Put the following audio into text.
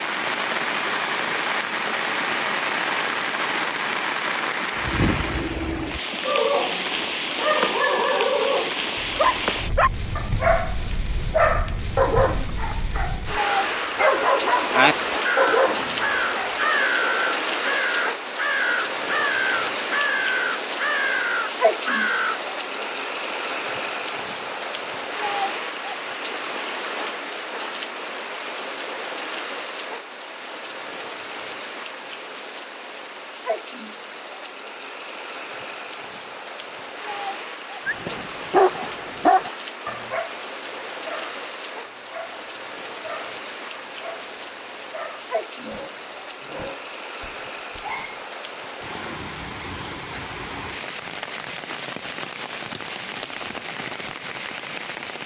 I